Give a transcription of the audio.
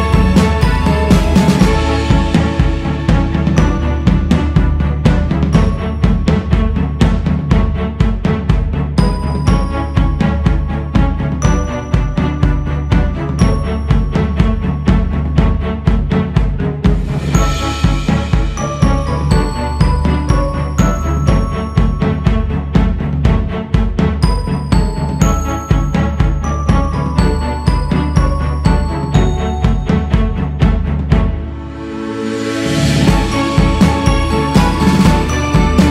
(no speech)